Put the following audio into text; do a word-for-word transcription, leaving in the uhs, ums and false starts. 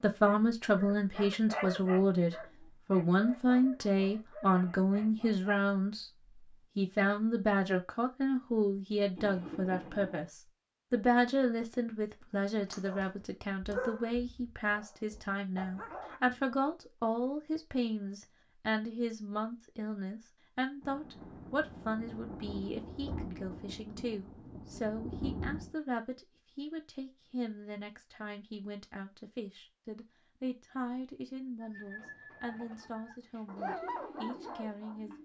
The farmer's trouble and patience was rewarded, for one fine day, on going his rounds, he found the badger caught in a hole he had dug for that purpose. The badger listened with pleasure to the rabbit's account of the way he passed his time now, and forgot all his pains and his month's illness, and thought what fun it would be if he could go fishing too. So he asked the rabbit if he would take him the next time he went out to fish. They tied it in bundles and then started homeward, each carrying his